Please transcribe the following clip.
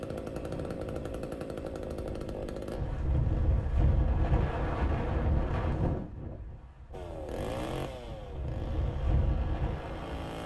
(no speech)